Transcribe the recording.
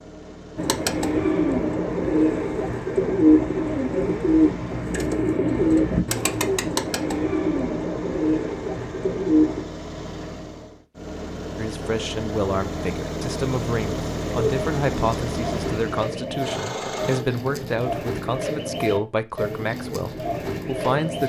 Fresh and well-armed figure. System of rings, on different hypotheses as to their constitution, has been worked out with consummate skill by Clerk Maxwell, who finds the